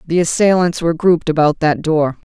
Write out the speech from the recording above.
The assailants were grouped about that door.